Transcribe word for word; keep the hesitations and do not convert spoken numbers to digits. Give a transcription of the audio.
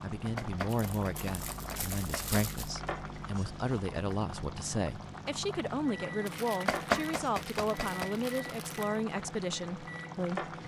I began to be more and more aghast at Amanda's frankness, and was utterly at a loss what to say. If she could only get rid of Wool, she resolved to go upon a limited exploring expedition.